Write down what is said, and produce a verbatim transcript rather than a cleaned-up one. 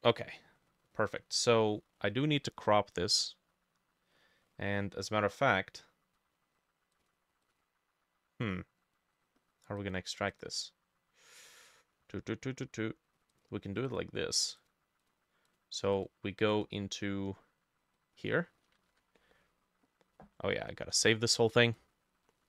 Okay, perfect. So I do need to crop this. And as a matter of fact, hmm, how are we going to extract this? Two, two, two, two, two. We can do it like this. So we go into here. Oh yeah, I gotta save this whole thing.